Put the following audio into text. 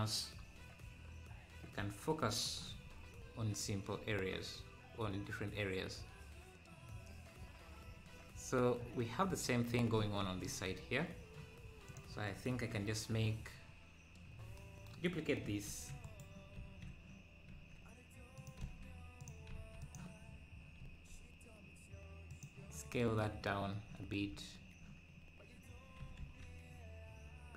You can focus on simple areas, on different areas. So we have the same thing going on this side here. So I think I can just duplicate this. Scale that down a bit.